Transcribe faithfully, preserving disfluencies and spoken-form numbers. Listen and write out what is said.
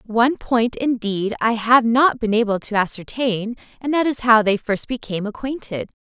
One point, indeed, I have not been able to ascertain, and that is how they first became acquainted.